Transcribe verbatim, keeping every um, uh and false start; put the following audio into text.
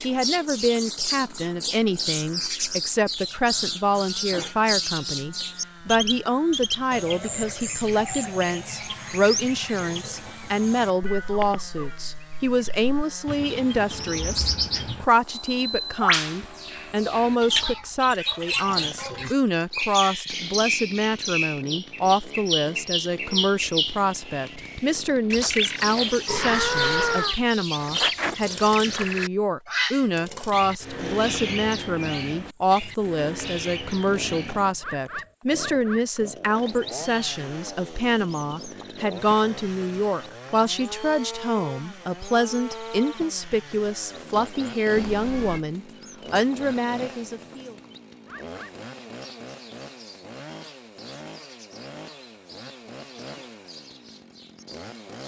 He had never been captain of anything except the Crescent Volunteer Fire Company, but he owned the title because he collected rents, wrote insurance, and meddled with lawsuits. He was aimlessly industrious, crotchety but kind, and almost quixotically honest. Una crossed Blessed Matrimony off the list as a commercial prospect. Mister and Missus Albert Sessions of Panama had gone to New York. Una crossed Blessed Matrimony off the list as a commercial prospect. Mister and Missus Albert Sessions of Panama had gone to New York. While she trudged home, a pleasant, inconspicuous, fluffy-haired young woman, undramatic as a field.